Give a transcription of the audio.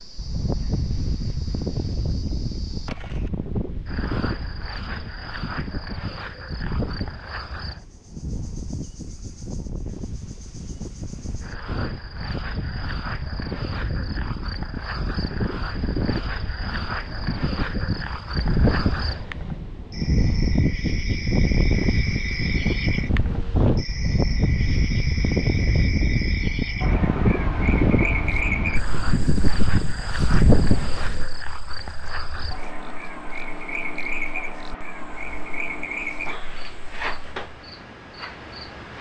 (no speech)